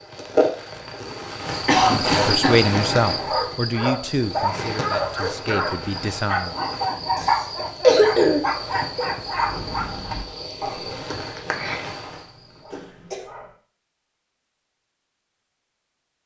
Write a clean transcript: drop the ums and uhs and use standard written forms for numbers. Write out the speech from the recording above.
Persuading yourself? Or do you too consider that to escape would be dishonorable?